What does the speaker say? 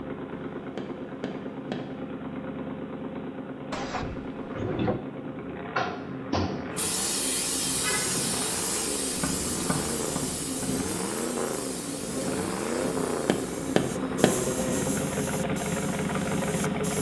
(no speech)